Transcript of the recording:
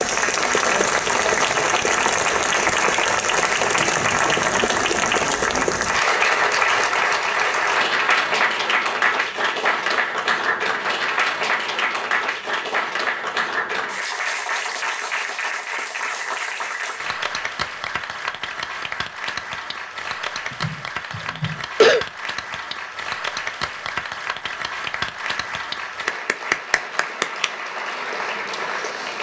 (no speech)